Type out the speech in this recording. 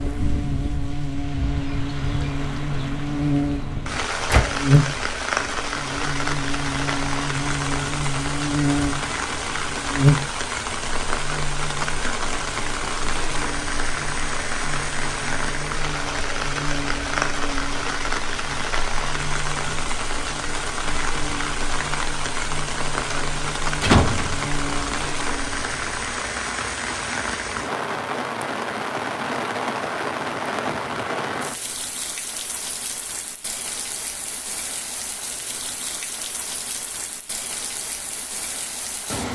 (no speech)